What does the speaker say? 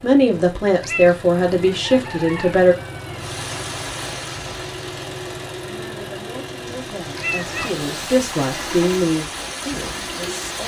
Many of the plants, therefore, had to be shifted into better as humans dislike being moved.